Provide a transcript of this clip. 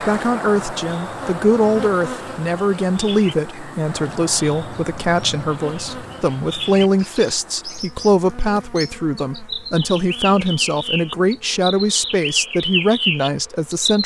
"Back on Earth, Jim. The good old Earth. Never again to leave it," answered Lucille, with a catch in her voice. With flailing fists, he clove a pathway through them, until he found himself in a great shadowy space that he recognized as the central